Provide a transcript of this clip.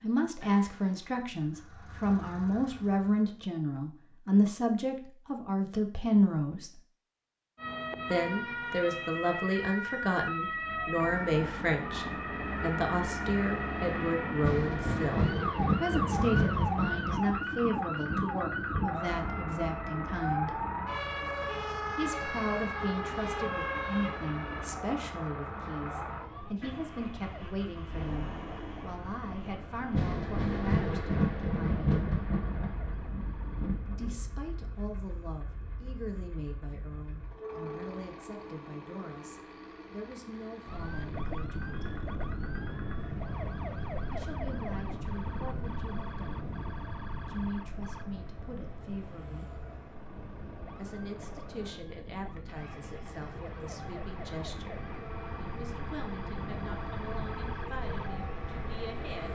I must ask for instructions from our most reverend General on the subject of Arthur Penrose." Then there was the lovely unforgotten Nora May French, and the austere Edward Rowland Sill. The present state of his mind is not favorable to work of that exacting kind. He is proud of being trusted with anything, especially with keys, and he has been kept waiting for them, while I had far more important matters to occupy me. Despite all the love eagerly made by Earle and readily accepted by Doris, there was no formal engagement. "I shall be obliged to report what you have done, but you may trust me to put it favorably." As an institution, it advertises itself with the sweeping gesture, "If Mr. Wilmington had not come along and invited me to be a head,